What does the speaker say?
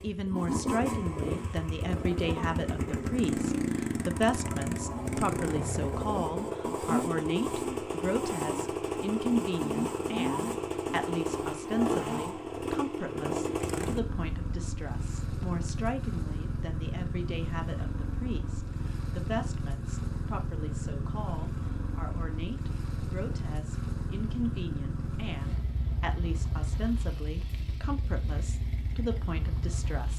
Even more strikingly than the everyday habit of the priest, the vestments, properly so called, are ornate, grotesque, inconvenient, and, at least ostensibly, comfortless to the point of distress. More strikingly than the everyday habit of the priest, the vestments, properly so called, are ornate, grotesque, inconvenient, and, at least ostensibly, comfortless to the point of distress.